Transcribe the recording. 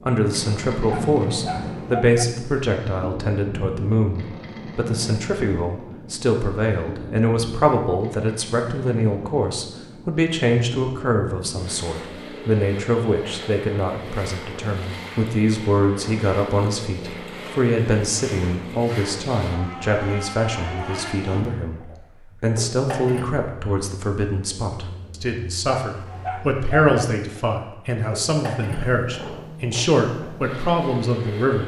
Under the centripetal force, the base of the projectile tended toward the moon, but the centrifugal still prevailed, and it was probable that its rectilineal course would be changed to a curve of some sort, the nature of which they could not at present determine. With these words he got up on his feet, for he had been sitting all this time in Japanese fashion with his feet under him, and stealthily crept towards the forbidden spot. Did suffer, what perils they defied, and how some of them perished. In short, what problems of the river